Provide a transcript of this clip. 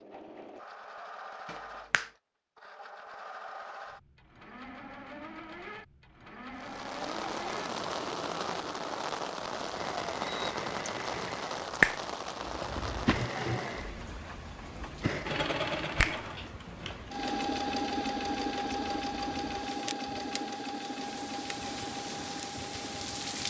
(no speech)